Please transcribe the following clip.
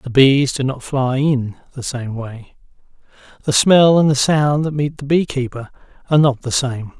The bees do not fly in the same way. The smell and the sound that meet the beekeeper are not the same.